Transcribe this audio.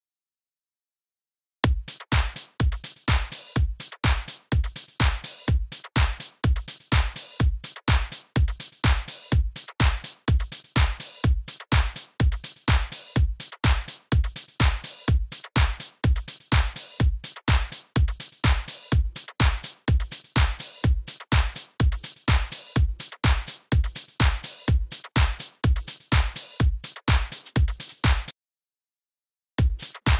(no speech)